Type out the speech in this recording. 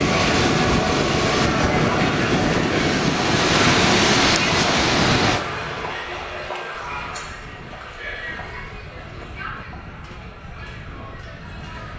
(no speech)